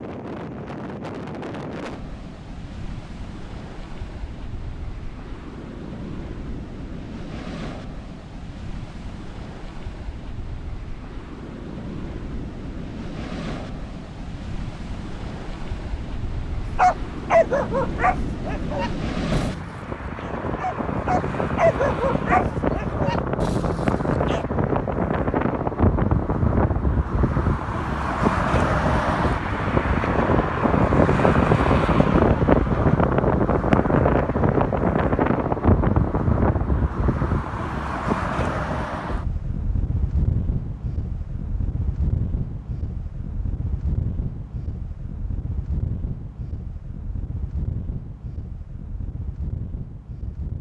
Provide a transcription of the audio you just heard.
(no speech)